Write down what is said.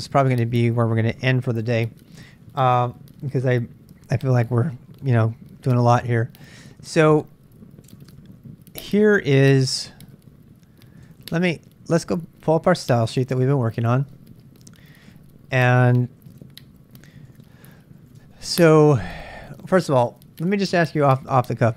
it's probably going to be where we're going to end for the day, because I feel like we're, you know, doing a lot here. So here is, let's go pull up our style sheet that we've been working on. And so first of all, let me just ask you off the cuff,